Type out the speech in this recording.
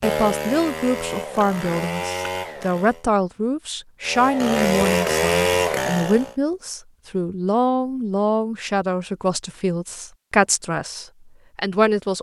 They passed little groups of farm buildings, their red-tiled roofs shining in the morning sun, and the windmills threw long, long shadows across the fields. Kat stressed, and when it was